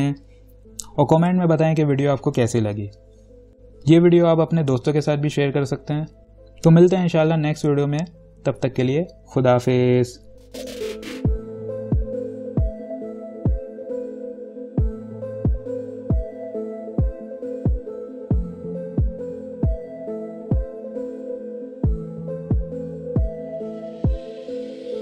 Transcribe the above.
और कमेंट में बताएं कि वीडियो आपको कैसी लगी। ये वीडियो आप अपने दोस्तों के साथ भी शेयर कर सकते हैं। तो मिलते हैं इंशाल्लाह नेक्स्ट वीडियो में, तब तक के लिए खुदा हाफिज़।